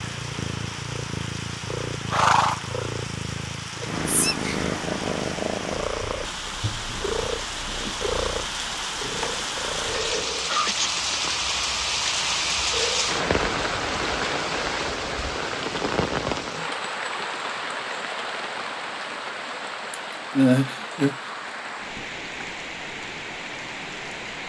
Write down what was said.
(no speech)